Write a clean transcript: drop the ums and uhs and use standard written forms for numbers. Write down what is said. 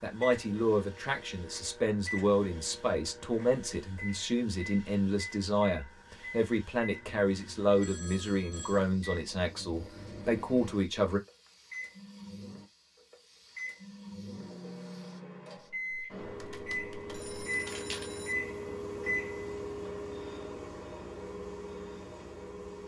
That mighty law of attraction that suspends the world in space torments it and consumes it in endless desire. Every planet carries its load of misery and groans on its axle. They call to each other.